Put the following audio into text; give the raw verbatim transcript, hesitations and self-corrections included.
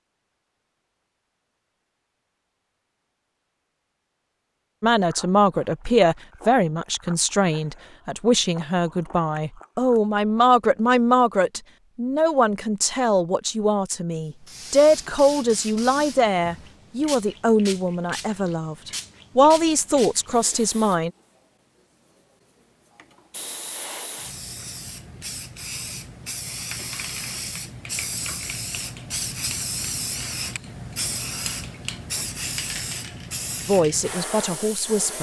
Manner to Margaret appear very much constrained at wishing her goodbye. "Oh, my Margaret, my Margaret, no one can tell what you are to me. Dead cold as you lie there, you are the only woman I ever loved." While these thoughts crossed his mind, voice, it was but a hoarse whisper.